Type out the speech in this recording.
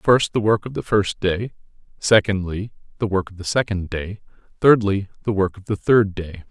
First, the work of the first day. Secondly, the work of the second day. Thirdly, the work of the third day.